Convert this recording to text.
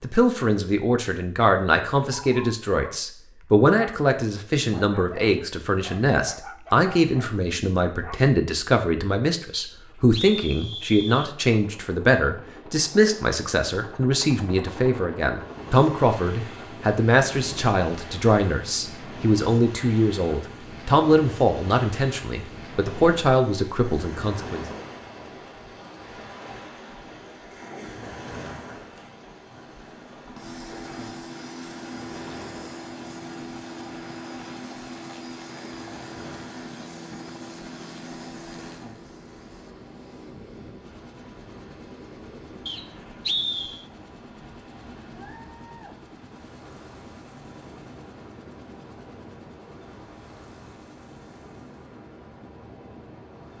The pilferings of the orchard and garden I confiscated as droits, but when I had collected a sufficient number of eggs to furnish a nest, I gave information of my pretended discovery to my mistress, who, thinking she had not changed for the better, dismissed my successor and received me into favor again. Tom Crawford had the master's child to dry nurse. He was only 2 years old. Tom let him fall, not intentionally, but the poor child was a cripple in consequence.